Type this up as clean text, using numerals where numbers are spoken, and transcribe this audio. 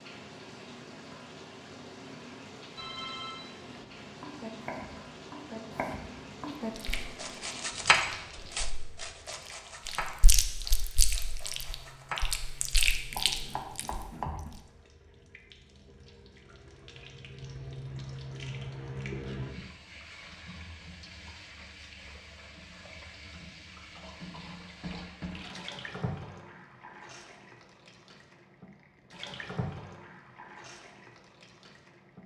(no speech)